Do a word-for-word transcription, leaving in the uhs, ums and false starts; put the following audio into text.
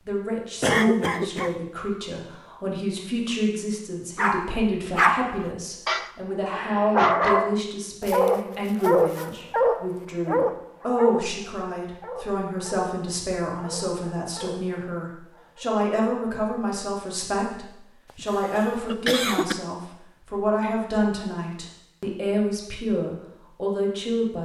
The wretch saw in Australia the creature on whose future existence he depended for happiness, and with a howl of devilish despair and revenge, withdrew. "Oh," she cried, throwing herself in despair on a sofa that stood near her. "Shall I ever recover my self-respect? Shall I ever forgive myself for what I have done tonight?" The air was pure, although chilled by